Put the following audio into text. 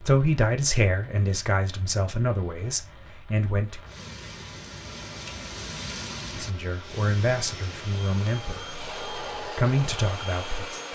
So he dyed his hair and disguised himself in other ways, and went to messenger or ambassador from the Roman Emperor, coming to talk about peace.